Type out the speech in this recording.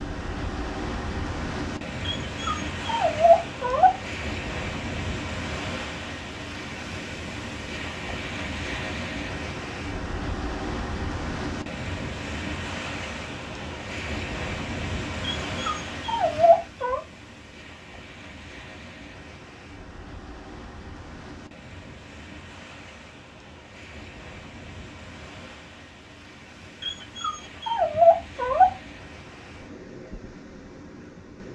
(no speech)